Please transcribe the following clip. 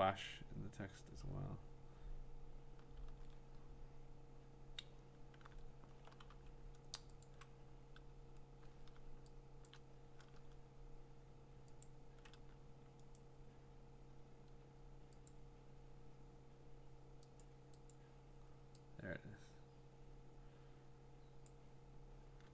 bash in the text as well. There it is.